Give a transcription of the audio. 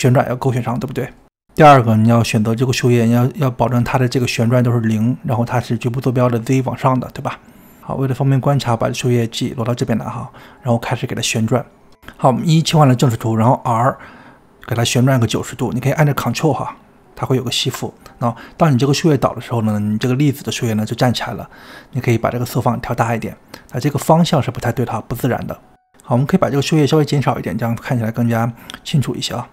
旋转要勾选上，对不对？第二个，你要选择这个序列，要保证它的这个旋转都是0，然后它是局部坐标的 z 往上的，对吧？好，为了方便观察，把序列 G 挪到这边来哈，然后开始给它旋转。好，我们1切换了正视图，然后 R 给它旋转个90度，你可以按着 Ctrl 哈，它会有个吸附。那当你这个序列导的时候呢，你这个粒子的序列呢就站起来了。你可以把这个缩放调大一点，这个方向是不太对的哈，不自然的。好，我们可以把这个序列稍微减少一点，这样看起来更加清楚一些啊。